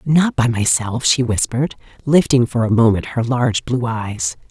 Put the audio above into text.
"Not by myself," she whispered, lifting for a moment her large blue eyes.